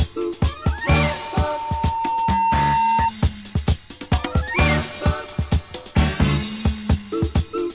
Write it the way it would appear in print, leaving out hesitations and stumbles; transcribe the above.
(no speech)